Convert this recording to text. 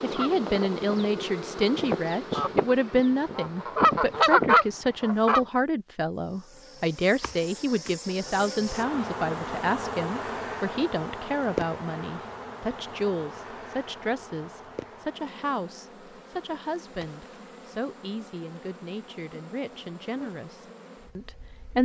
If he had been an ill-natured, stingy wretch, it would have been nothing. But Frederick is such a noble-hearted fellow. I dare say he would give me 1,000 pounds if I were to ask him, for he don't care about money. Such jewels, such dresses, such a house, such a husband, so easy and good-natured and rich and generous. And